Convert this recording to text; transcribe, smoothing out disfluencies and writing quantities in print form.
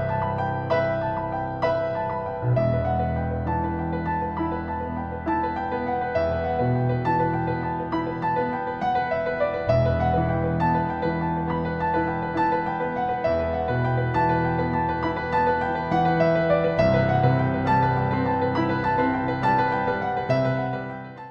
(no speech)